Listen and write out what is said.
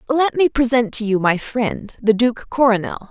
Let me present to you my friend, the Duke Coronel.